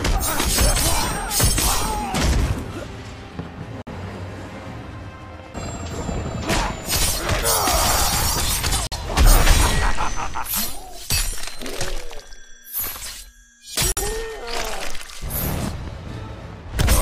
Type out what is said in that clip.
(no speech)